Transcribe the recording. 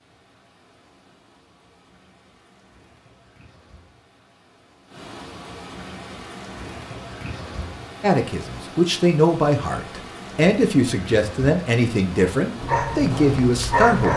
Catechisms, which they know by heart. And if you suggest to them anything different, they give you a startled